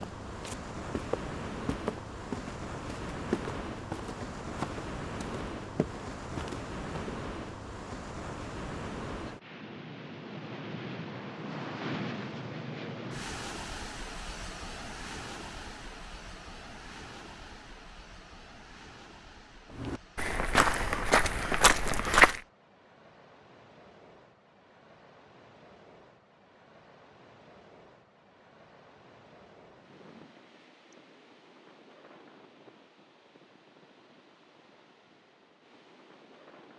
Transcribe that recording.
(no speech)